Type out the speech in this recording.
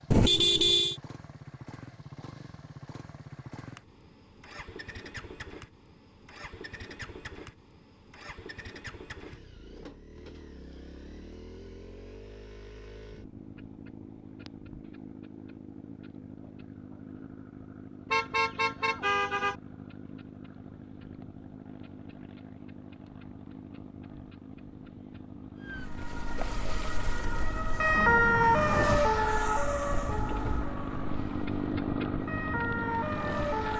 (no speech)